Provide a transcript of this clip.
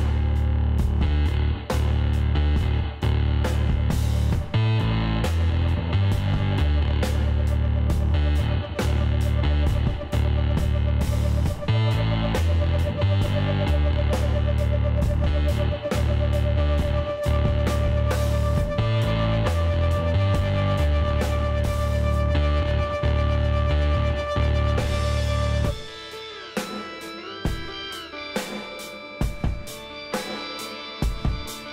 (no speech)